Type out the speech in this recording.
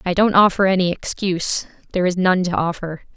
I don't offer any excuse. There is none to offer.